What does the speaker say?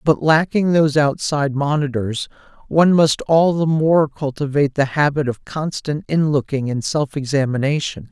But lacking those outside monitors, one must all the more cultivate the habit of constant in-looking and self-examination.